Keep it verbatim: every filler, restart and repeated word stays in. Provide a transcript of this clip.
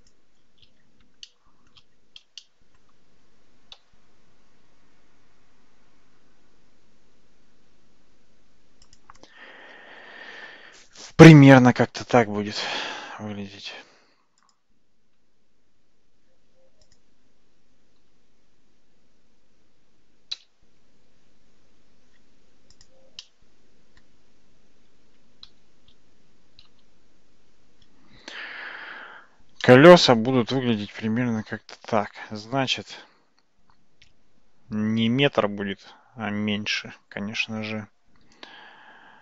Примерно как-то так будет выглядеть. Колеса будут выглядеть примерно как-то так. Значит, не метр будет, а меньше, конечно же.